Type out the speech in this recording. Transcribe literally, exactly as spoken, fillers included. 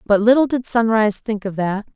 But little did Sunrise think of that.